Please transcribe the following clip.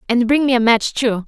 And bring me a match too.